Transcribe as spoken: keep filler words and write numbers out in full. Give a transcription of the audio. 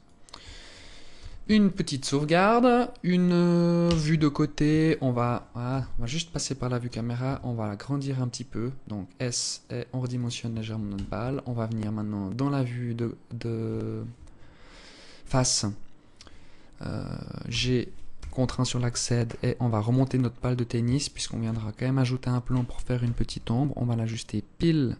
Une petite sauvegarde, une euh, vue de côté, on va, voilà, on va juste passer par la vue caméra, on va l'agrandir un petit peu, donc S, et on redimensionne légèrement notre balle, on va venir maintenant dans la vue de, de face, euh, G, contre un sur l'axe Z, et on va remonter notre balle de tennis, puisqu'on viendra quand même ajouter un plan pour faire une petite ombre, on va l'ajuster pile